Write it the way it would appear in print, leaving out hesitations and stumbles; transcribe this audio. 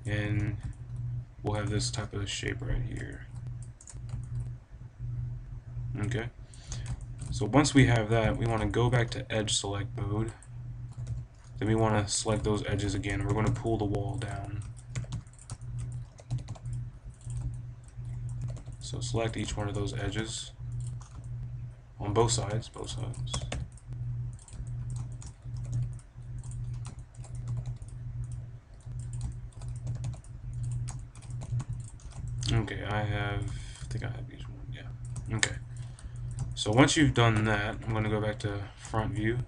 and we'll have this type of shape right here. Okay, so once we have that, we want to go back to edge select mode. Then we want to select those edges again. We're going to pull the wall down. So select each one of those edges on both sides. Okay, I think I have each one. Yeah. Okay. So once you've done that, I'm going to go back to front view.